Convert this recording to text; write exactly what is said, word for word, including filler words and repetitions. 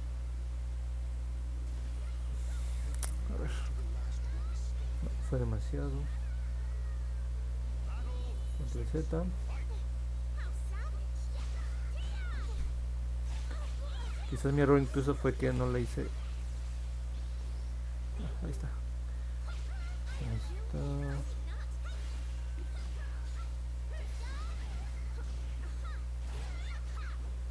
A ver. No, fue demasiado. Control Z. Quizás mi error incluso fue que no le hice. Ahí está. Ahí está.